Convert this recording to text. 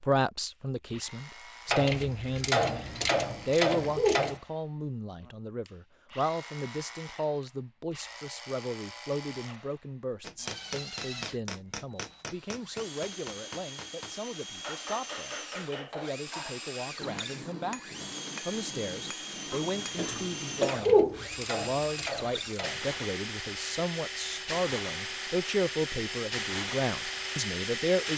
Perhaps from the casement, standing hand in hand, they were watching the calm moonlight on the river, while from the distant halls the boisterous revelry floated in broken bursts of faint heard din and tumult. It became so regular at length that some of the people stopped there and waited for the others to take a walk around and come back again. From the stairs they went into the drawing room, which was a large, bright room, decorated with a somewhat startling, though cheerful paper of a blue ground. It seems to me that there is